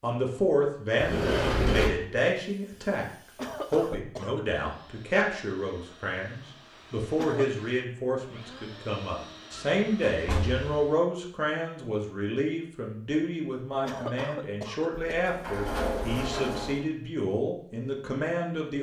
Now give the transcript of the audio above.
On the 4th, Vanderbilt made a dashing attack, hoping, no doubt, to capture Rosecrans before his reinforcements could come up. Same day, General Rosecrans was relieved from duty with my command, and shortly after, he succeeded Buell in the command of the